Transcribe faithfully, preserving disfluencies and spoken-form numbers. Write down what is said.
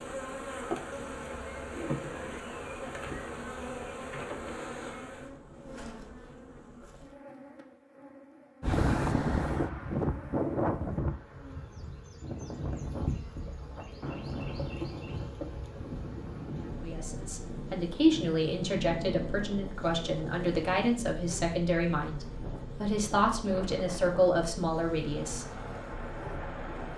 And occasionally interjected a pertinent question under the guidance of his secondary mind, but his thoughts moved in a circle of smaller radius.